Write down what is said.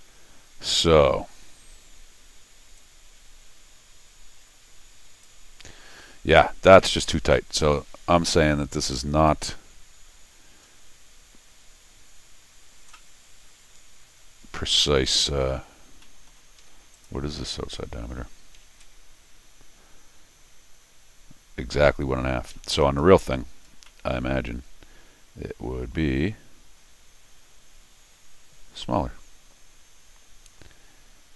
So, yeah, that's just too tight. So I'm saying that this is not precise. What is this outside diameter? Exactly 1.5. So on the real thing, I imagine it would be smaller.